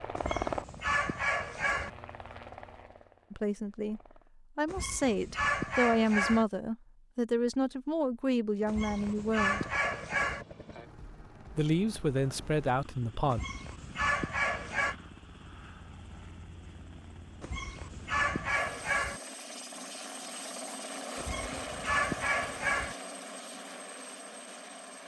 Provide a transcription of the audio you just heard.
complacently. I must say it, though I am his mother, that there is not a more agreeable young man in the world. The leaves were then spread out in the pod.